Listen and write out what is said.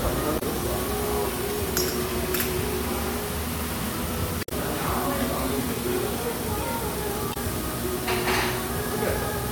(no speech)